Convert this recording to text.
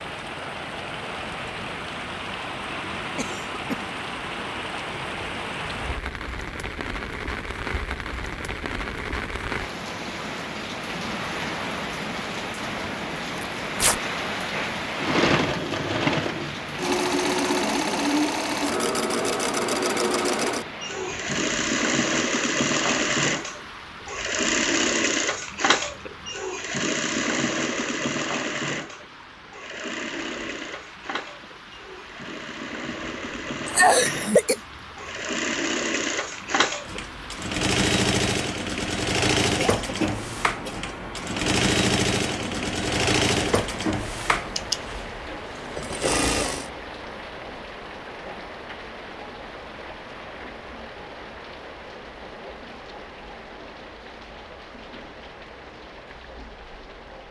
(no speech)